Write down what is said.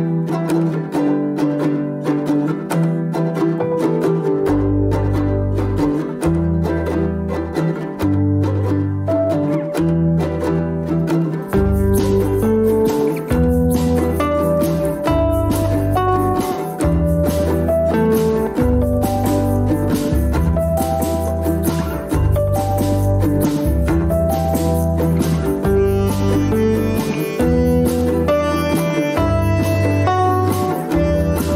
(no speech)